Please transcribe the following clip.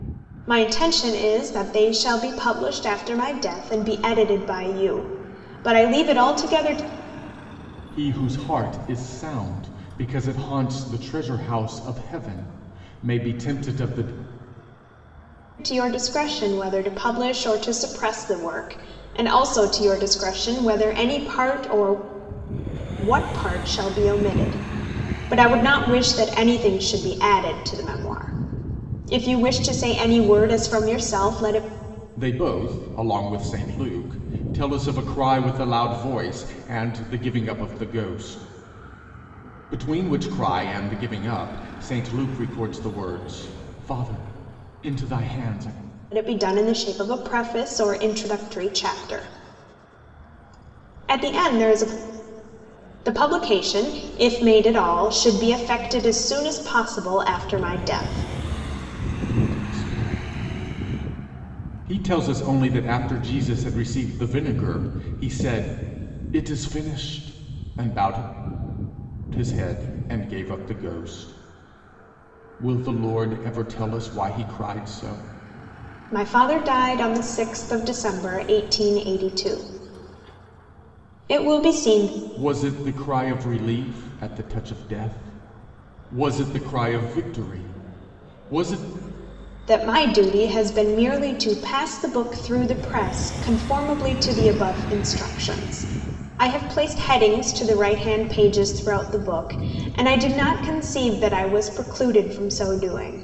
My intention is that they shall be published after my death and be edited by you. But I leave it altogether to He whose heart is sound, because it haunts the treasure house of heaven, may be tempted of the to your discretion whether to publish or to suppress the work, and also to your discretion whether any part or what part shall be omitted. But I would not wish that anything should be added to the memoir. If you wish to say any word as from yourself, let it. They both, along with St. Luke, tell us of a cry with a loud voice and the giving up of the ghost. Between which cry and the giving up, St. Luke records the words, Father, into thy hands. Let it be done in the shape of a preface or introductory chapter. At the end, there is the publication, if made at all, should be effected as soon as possible after my death. He tells us only that after Jesus had received the vinegar, he said, It is finished, and bowed his head and gave up the ghost. Will the Lord ever tell us why he cried so? My father died on the 6th of December, 1882. It will be seen. Was it the cry of relief at the touch of death? Was it the cry of victory? Was it that my duty has been merely to pass the book through the press conformably to the above instructions? I have placed headings to the right-hand pages throughout the book, and I do not conceive that I was precluded from so doing.